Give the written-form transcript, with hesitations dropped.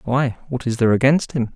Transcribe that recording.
Why, what is there against him?